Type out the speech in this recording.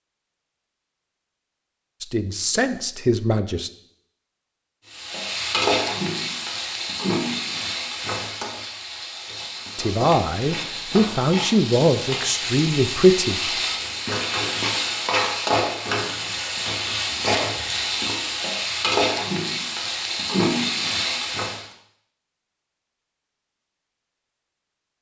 incensed his majesty. Eye, who found she was extremely pretty.